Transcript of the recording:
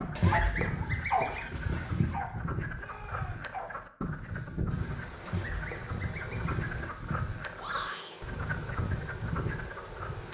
(no speech)